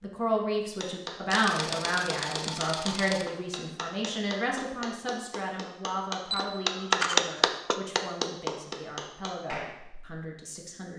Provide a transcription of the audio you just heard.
The coral reefs which abound around the islands are of comparatively recent formation and rest upon a substratum of lava, probably ages older, which forms the base of the archipelago, 100 to 600